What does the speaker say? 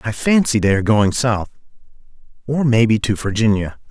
I fancy they are going south, or maybe to Virginia.